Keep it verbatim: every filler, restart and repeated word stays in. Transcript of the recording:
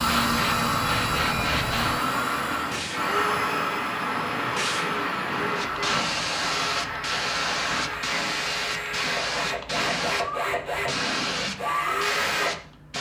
(no speech)